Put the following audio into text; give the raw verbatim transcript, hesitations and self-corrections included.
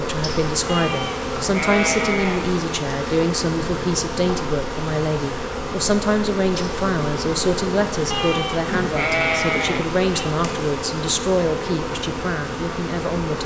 which I have been describing, sometimes sitting in the easy chair doing some little piece of dainty work for my lady, or sometimes arranging flowers or sorting letters according to their handwriting so that she could arrange them afterwards and destroy or keep as she planned, looking ever onward